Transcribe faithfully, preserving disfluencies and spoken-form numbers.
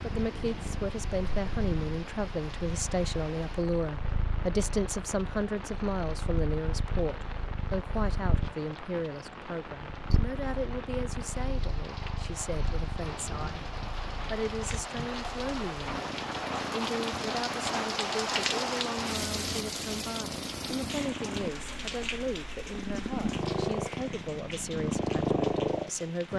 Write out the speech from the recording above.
But the Macleods were to spend their honeymoon in travelling to his station on the Upper Leura, a distance of some hundreds of miles from the nearest port, and quite out of the imperialist programme. "No doubt it will be as you say, Dolly," she said with a faint sigh. "But it is a strange, lonely world. Indeed, without the sight of the beach of all the long miles we have come by. And the funny thing is, I don't believe that in her heart she is capable of a serious attachment to us in her great